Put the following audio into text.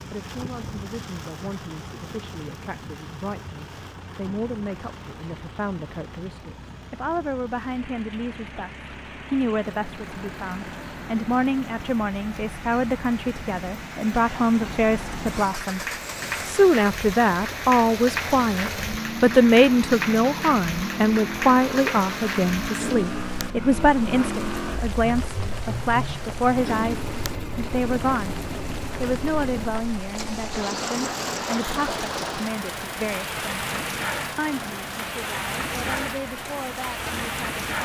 But if someone's compositions are wantonly superficially attractive and brightening, they more than make up for it in their profounder characteristics. If Oliver were behindhand in these respects, he knew where the best were to be found, and morning after morning they scoured the country together and brought home the fairest that blossomed. Soon after that all was quiet, but the maiden took no harm and went quietly off again to sleep. It was but an instant, a glance, a flash before his eyes, and they were gone. There was no other dwelling near in that direction, and the prospect that commanded was very expensive. I'm Mr. Wise, but on the day before that when we tried to